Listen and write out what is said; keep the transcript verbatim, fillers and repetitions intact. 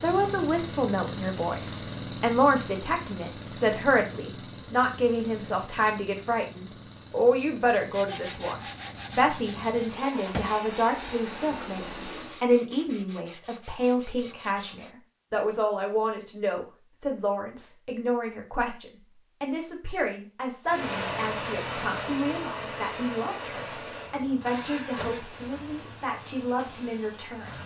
There was a wistful note in her voice, and Lawrence, detecting it, said hurriedly, not giving himself time to get frightened, "Oh, you'd better go to this one." Bessy had intended to have a dark blue silk made and an evening waist of pale pink cashmere. "That was all I wanted to know," said Lawrence, ignoring her question, and disappearing as suddenly as he had come. He realized that he loved her, and he ventured to hope timidly that she loved him in return.